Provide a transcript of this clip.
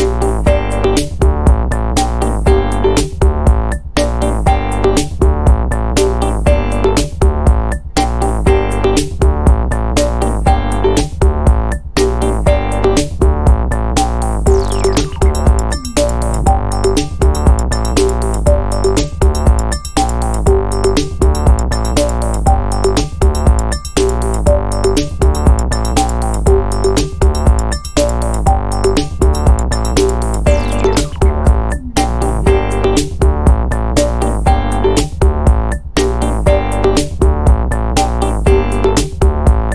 (no speech)